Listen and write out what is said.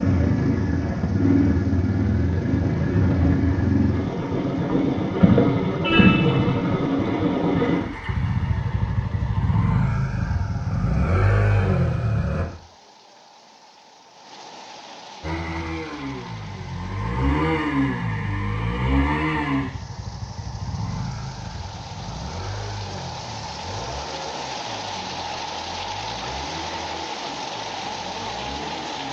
(no speech)